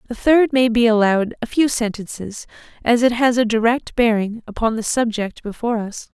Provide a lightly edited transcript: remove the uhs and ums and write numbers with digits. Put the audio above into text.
A third may be allowed a few sentences, as it has a direct bearing upon the subject before us.